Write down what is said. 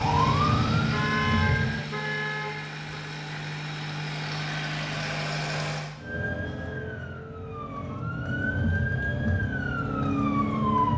(no speech)